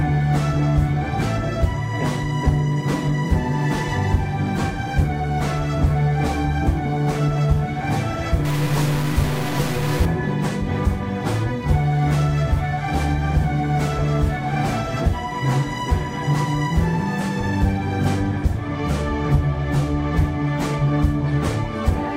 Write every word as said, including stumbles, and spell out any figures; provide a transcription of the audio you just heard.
(no speech)